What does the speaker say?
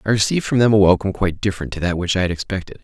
I received from them a welcome quite different to that which I had expected.